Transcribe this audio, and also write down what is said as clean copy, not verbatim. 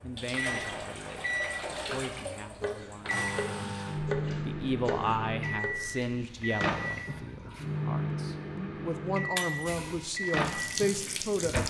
And Bane was poison half of the wine. The evil eye hath singed yellow of fields and hearts. With one arm round Lucille, faced Hoda,